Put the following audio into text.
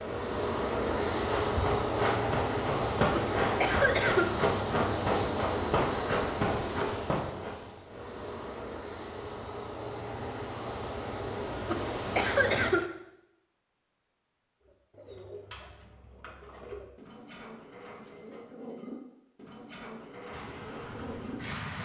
(no speech)